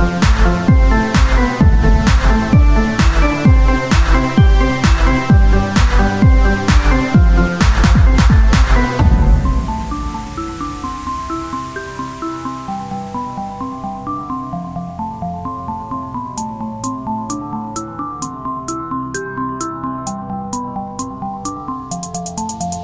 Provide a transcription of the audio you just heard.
(no speech)